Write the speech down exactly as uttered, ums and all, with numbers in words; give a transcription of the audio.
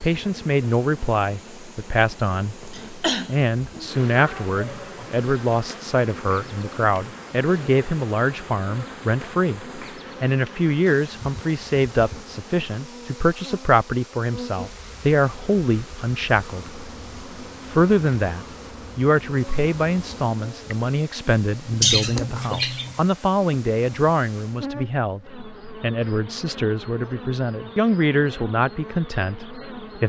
Patience made no reply, but passed on, and, soon afterward, Edward lost sight of her in the crowd. Edward gave him a large farm, rent-free, and in a few years Humphrey saved up sufficient to purchase a property for himself. They are wholly unshackled. Further than that, you are to repay by installments the money expended in the building of the house. On the following day a drawing-room was to be held, and Edward's sisters were to be presented. Young readers will not be content if